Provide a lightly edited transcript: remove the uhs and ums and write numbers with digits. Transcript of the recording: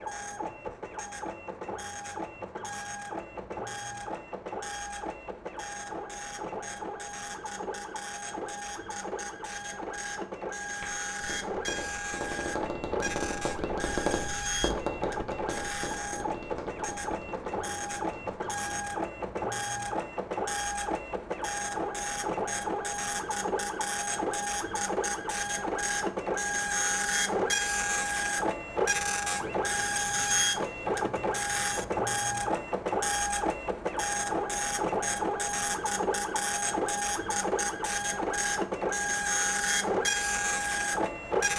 (no speech)